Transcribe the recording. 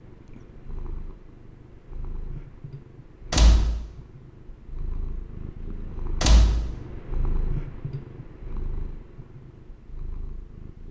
(no speech)